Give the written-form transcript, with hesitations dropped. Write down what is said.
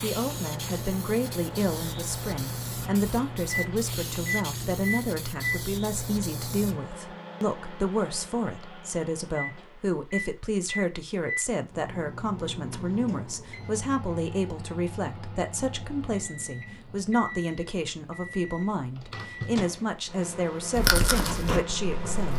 The old man had been gravely ill in the spring, and the doctors had whispered to Ralph that another attack would be less easy to deal with. "Look, the worse for it," said Isabel, who, if it pleased her to hear it said that her accomplishments were numerous, was happily able to reflect that such complacency was not the indication of a feeble mind, inasmuch as there were several things in which she excelled.